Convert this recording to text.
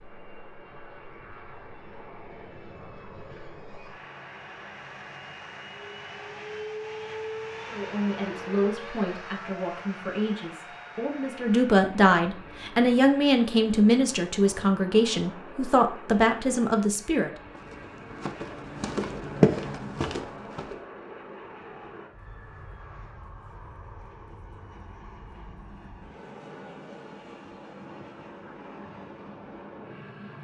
Only at its lowest point after walking for ages, old Mr. Dupa died, and a young man came to minister to his congregation who thought the baptism of the Spirit